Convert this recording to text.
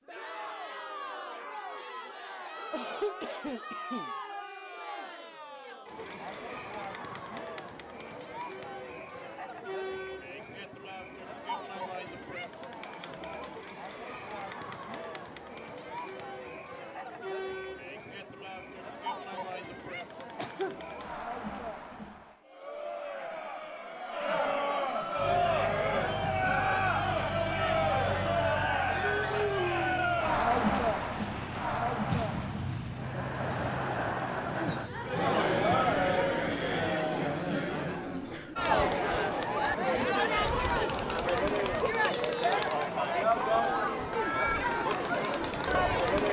(no speech)